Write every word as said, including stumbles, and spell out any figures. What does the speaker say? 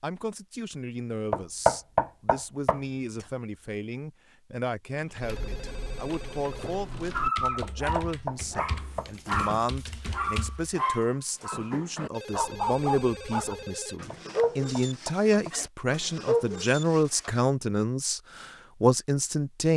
I'm constitutionally nervous. This with me is a family failing, and I can't help it. I would call forthwith upon the General himself and demand, in explicit terms, a solution of this abominable piece of mystery. In the entire expression of the General's countenance was instantaneous